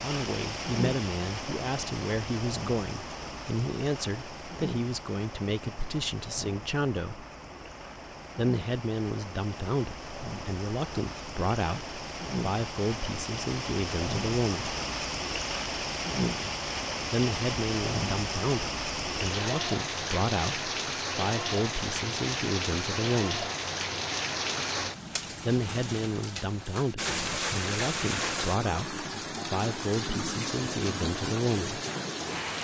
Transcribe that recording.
On the way he met a man who asked him where he was going, and he answered that he was going to make a petition to Singh Chando. Then the headman was dumbfounded, and reluctantly brought out 5 gold pieces and gave them to the woman. Then the headman was dumbfounded, and reluctantly brought out 5 gold pieces and gave them to the woman. Then the headman was dumbfounded, and reluctantly brought out 5 gold pieces and gave them to the woman.